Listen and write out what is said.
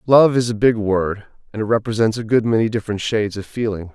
Love is a big word, and it represents a good many different shades of feeling.